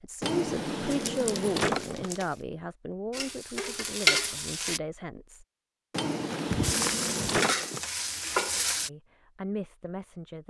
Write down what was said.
It seems that the preacher Warden in Derby hath been warned that we shall be delivered from him 2 days hence. And Myth the messenger